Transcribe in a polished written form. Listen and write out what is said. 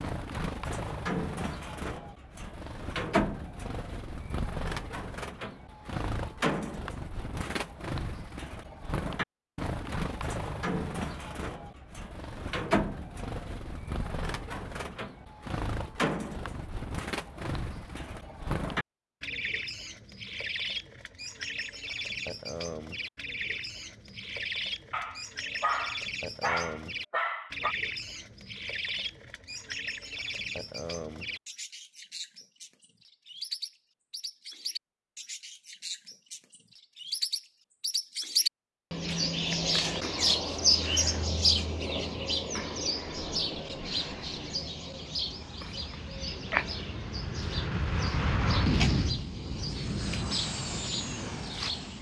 (no speech)